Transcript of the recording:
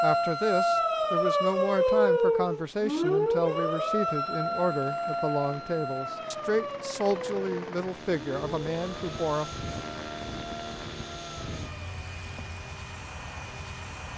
After this, there was no more time for conversation until we were seated in order at the long tables. Straight, soldierly little figure of a man who bore a